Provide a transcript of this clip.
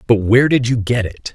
But where did you get it?